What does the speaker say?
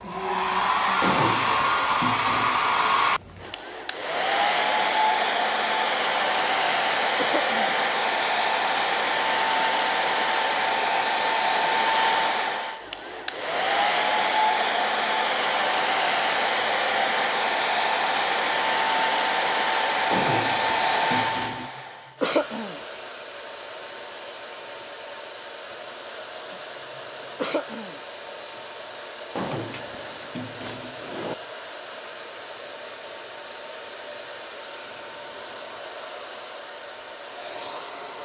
(no speech)